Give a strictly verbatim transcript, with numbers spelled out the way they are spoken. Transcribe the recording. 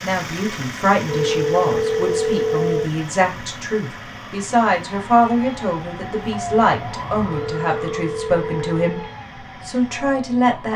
Now Beauty, frightened as she was, would speak only the exact truth. Besides, her father had told her that the Beast liked only to have the truth spoken to him. So try to let that